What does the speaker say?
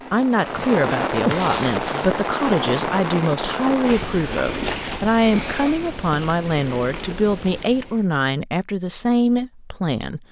I'm not clear about the allotments, but the cottages I do most highly approve of, and I am coming upon my landlord to build me 8 or 9 after the same plan,